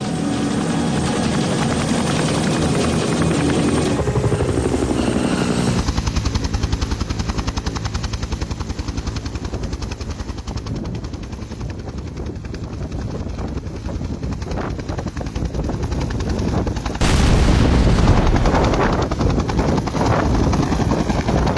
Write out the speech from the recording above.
(no speech)